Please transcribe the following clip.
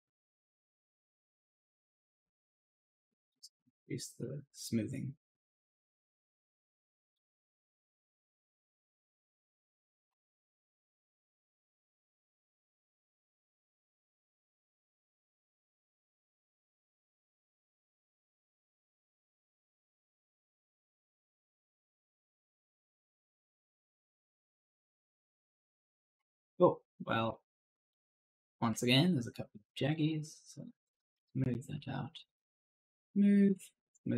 Increase the smoothing. Oh, well, once again, there's a couple of jaggies, so smooth that out. Smooth.